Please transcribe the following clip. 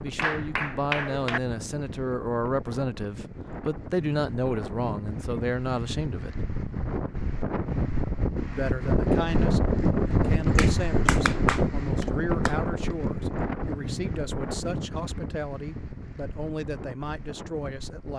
Be sure you can buy now and then a senator or a representative, but they do not know it is wrong, and so they are not ashamed of it. Better than the kindness of the cannibal savages on those drear outer shores who received us with such hospitality, but only that they might destroy us at last.